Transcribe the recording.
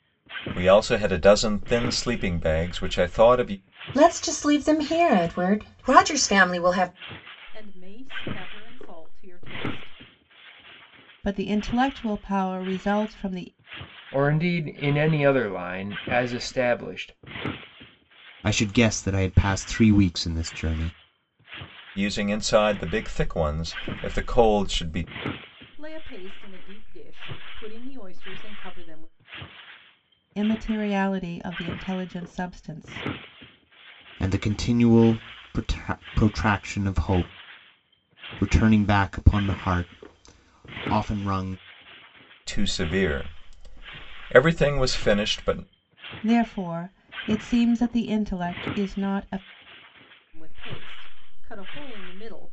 We also had a dozen thin sleeping bags, which I thought of you. Let's just leave them here, Edward. Roger's family will have... And mace, pepper, and salt to your taste. But the intellectual power results from the... Or indeed in any other line, as established. I should guess that I had passed 3 weeks in this journey. Using inside the big thick ones, if the cold should be... Lay a paste in a deep dish, put in the oysters and cover them with... Immateriality of the intelligent substance. And the continual protraction of hope, returning back upon the heart, often wrung... Too severe. Everything was finished, but... Therefore, it seems that the intellect is not a... With paste, cut a hole in the middle.